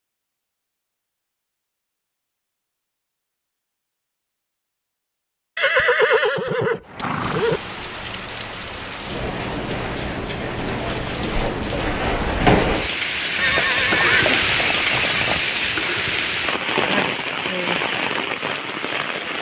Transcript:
Okay.